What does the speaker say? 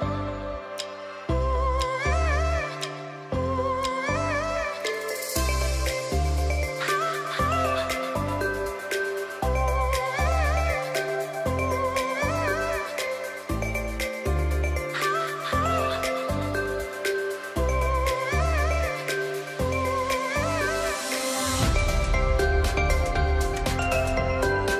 (no speech)